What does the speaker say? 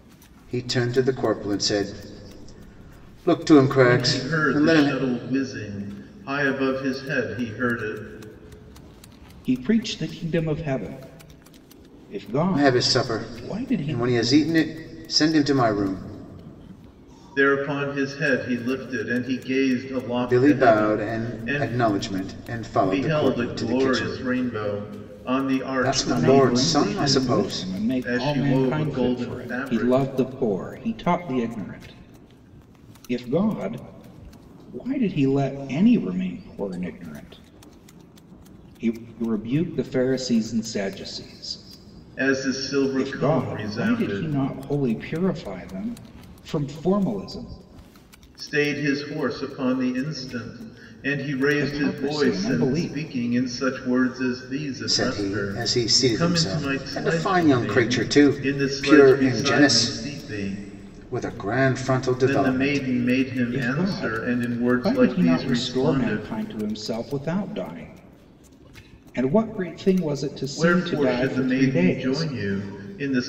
He turned to the corporal and said, "Look to him, Craggs." He heard the shuttle whizzing. High above his head he heard it. He preached the kingdom of heaven. If God... Have his supper. Why did he... And when he has eaten it, send him to my room. Thereupon his head he lifted, and he gazed aloft. Billy bowed in acknowledgement and followed the corporal to the kitchen. Rainbow on the arch. That's my Lord's son, I suppose. And make all mankind fit for it. He loved the poor. He taught the ignorant. If God, why did he let any remain poor and ignorant? He rebuked the Pharisees and Sadducees. As the silver comb resounded, why did he not wholly purify them from formalism? Stayed his horse upon the instant, and he raised his voice, and speaking in such words as these, said he, as he seated himself, and a fine young creature too, pure in genus, with a grand frontal development. Then the maiden made him answer, and in words like these restore mankind to himself without dying? And what great thing was it to seem to die for 3 days? Join you in this